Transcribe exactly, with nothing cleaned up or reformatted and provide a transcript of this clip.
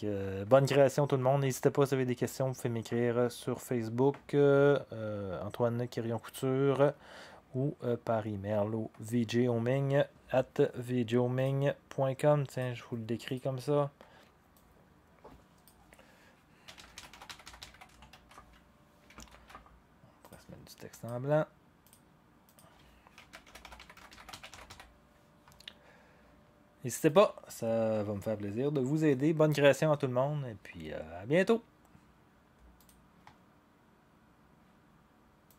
que, bonne création tout le monde. N'hésitez pas si vous avez des questions, vous pouvez m'écrire sur Facebook, euh, Antoine Quirion Couture, ou euh, par email au v j homing at v j homing point com. Tiens, je vous le décris comme ça. On pourrait se mettre du texte en blanc. N'hésitez pas, ça va me faire plaisir de vous aider. Bonne création à tout le monde et puis euh, à bientôt!